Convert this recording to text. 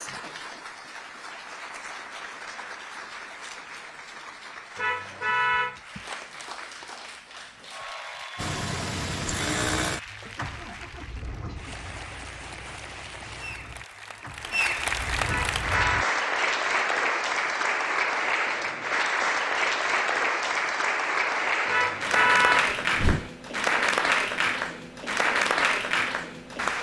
(no speech)